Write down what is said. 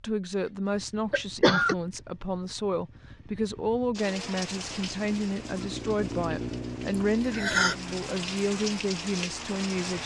to exert the most noxious influence upon the soil, because all organic matters contained in it are destroyed by it and rendered incapable of yielding their humus to a new vegetation.